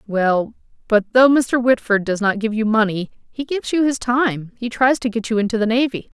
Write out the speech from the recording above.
Well, but though Mr. Whitford does not give you money, he gives you his time. He tries to get you into the Navy.